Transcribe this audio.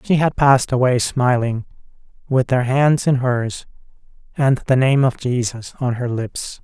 She had passed away smiling, with their hands in hers, and the name of Jesus on her lips.